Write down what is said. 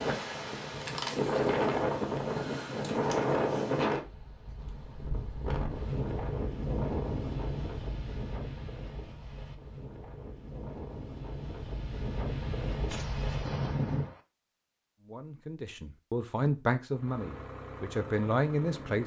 One condition: you will find bags of money which have been lying in this place